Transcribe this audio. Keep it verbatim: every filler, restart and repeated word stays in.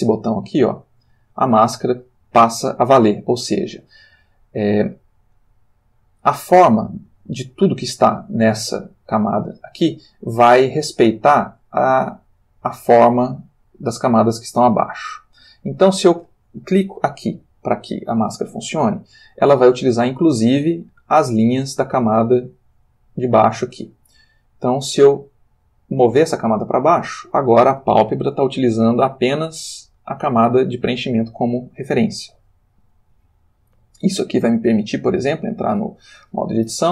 esse botão aqui, ó, a máscara passa a valer. Ou seja, é, a forma de tudo que está nessa camada aqui vai respeitar a, a forma das camadas que estão abaixo. Então, se eu clico aqui para que a máscara funcione, ela vai utilizar inclusive as linhas da camada de baixo aqui. Então, se eu mover essa camada para baixo, agora a pálpebra está utilizando apenas a camada de preenchimento como referência. Isso aqui vai me permitir, por exemplo, entrar no modo de edição